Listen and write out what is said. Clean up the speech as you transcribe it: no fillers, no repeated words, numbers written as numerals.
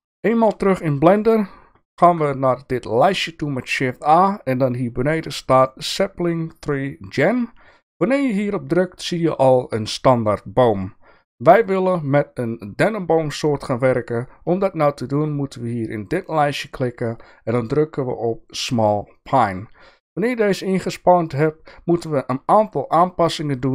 Eenmaal terug in Blender gaan we naar dit lijstje toe met Shift A en dan hier beneden staat Sapling Tree Gen. Wanneer je hierop drukt zie je al een standaard boom. Wij willen met een dennenboomsoort gaan werken. Om dat nou te doen moeten we hier in dit lijstje klikken en dan drukken we op Small Pine. Wanneer je deze ingespannen hebt moeten we een aantal aanpassingen doen.